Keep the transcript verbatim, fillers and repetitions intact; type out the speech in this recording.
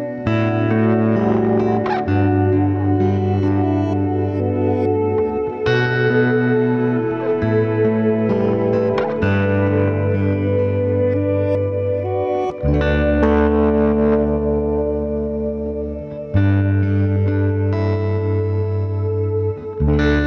(no speech)